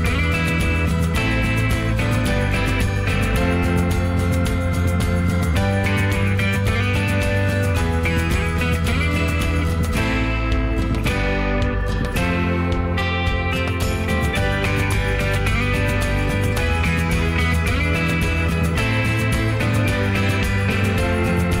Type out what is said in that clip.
(no speech)